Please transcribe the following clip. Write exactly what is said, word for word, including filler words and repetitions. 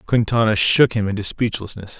Quintana shook him into speechlessness.